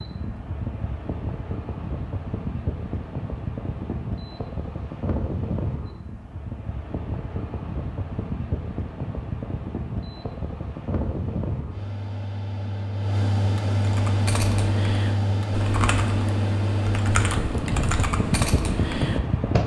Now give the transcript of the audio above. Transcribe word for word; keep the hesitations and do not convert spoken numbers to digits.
(no speech)